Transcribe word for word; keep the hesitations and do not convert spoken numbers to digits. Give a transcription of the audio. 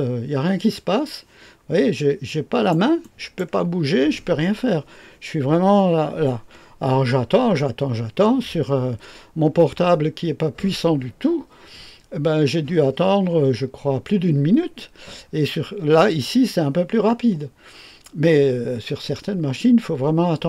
il euh, n'y a rien qui se passe. Vous voyez, je n'ai pas la main, je ne peux pas bouger, je ne peux rien faire. Je suis vraiment là. là. Alors j'attends, j'attends, j'attends sur euh, mon portable qui n'est pas puissant du tout. Eh ben, j'ai dû attendre, je crois, plus d'une minute. Et sur, là, ici, c'est un peu plus rapide. Mais euh, sur certaines machines, il faut vraiment attendre.